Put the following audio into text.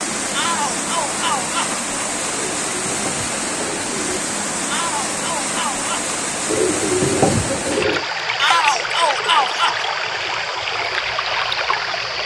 (no speech)